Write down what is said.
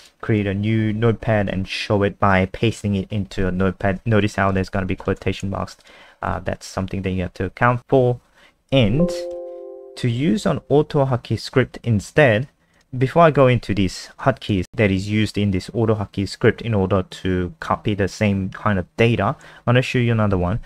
create a new notepad and show it by pasting it into a notepad. Notice how there's going to be quotation marks. That's something that you have to account for. And to use an AutoHotkey script instead, before I go into these hotkeys that is used in this AutoHotkey script in order to copy the same kind of data, I'm going to show you another one.